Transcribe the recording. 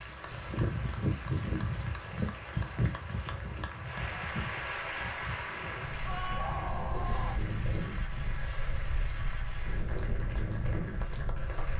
(no speech)